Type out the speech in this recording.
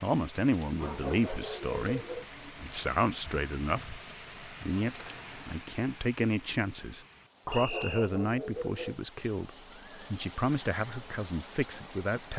Almost anyone would believe his story. It sounds straight enough. And yet, I can't take any chances. Crossed to her the night before she was killed, and she promised to have her cousin fix it without